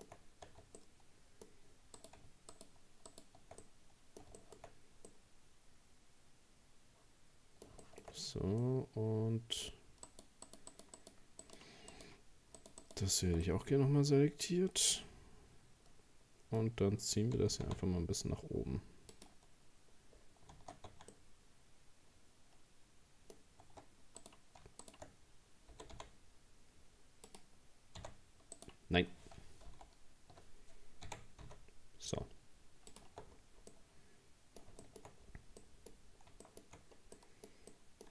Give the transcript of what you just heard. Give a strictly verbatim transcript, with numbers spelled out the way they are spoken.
So, und das hätte ich auch gerne nochmal selektiert. Und dann ziehen wir das hier einfach mal ein bisschen nach oben. Nein. So.